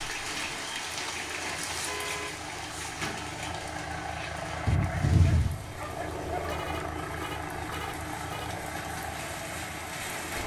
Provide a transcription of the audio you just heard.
(no speech)